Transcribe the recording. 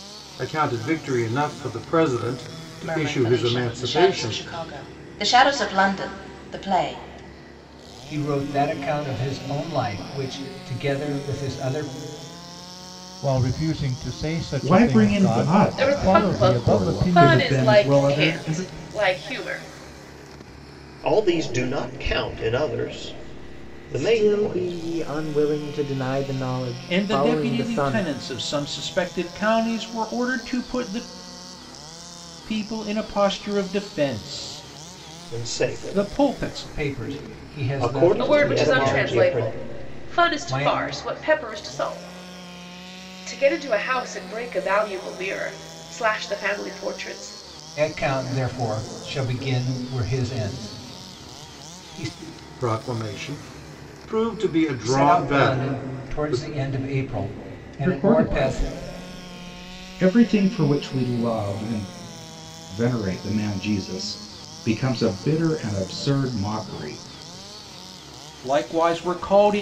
accounted victory enough for the president to issue his emancipation. The Shadows of Chicago. The Shadows of London, the play. He wrote that account of his own life, which, together with his other... While refusing to say such a thing as bring in God? The fun is like kids, like humor. All these do not count in others. The main Still point. Be ye unwilling to deny the knowledge. And the deputy lieutenants of some suspected counties were ordered to put the people in a posture of defense. And safe. The pulpits, papers. He has a word which is untranslatable. Fun is to farce what pepper is to salt. To get into a house and break a valuable mirror, slash the family portraits. Account, therefore, shall begin where his ends. Proclamation proved to be a drawn battle towards the end of April, and at Morpeth, everything for which we love and venerate the man Jesus becomes a bitter and absurd mockery. Likewise were called